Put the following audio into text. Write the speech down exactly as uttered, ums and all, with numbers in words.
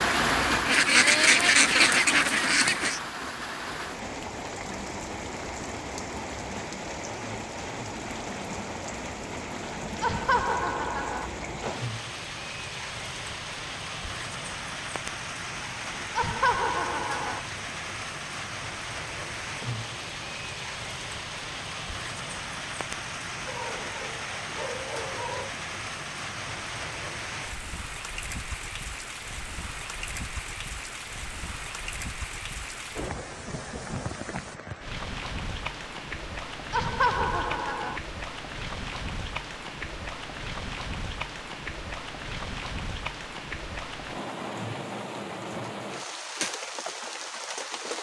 (no speech)